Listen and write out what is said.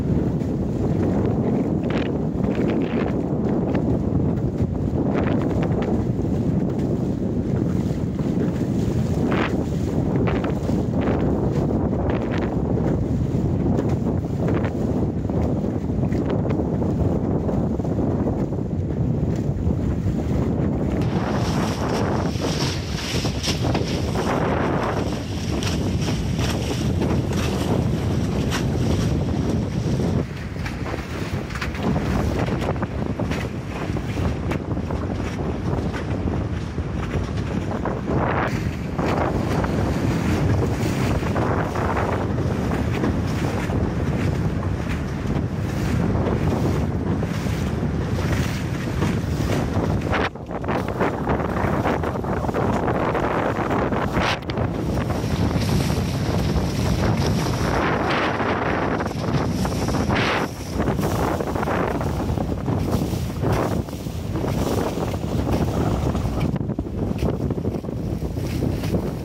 (no speech)